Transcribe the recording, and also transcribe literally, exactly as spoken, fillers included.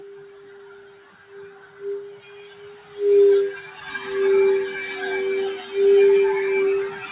(no speech)